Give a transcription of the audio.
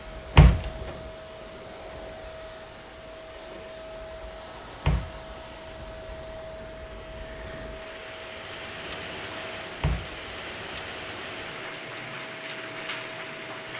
(no speech)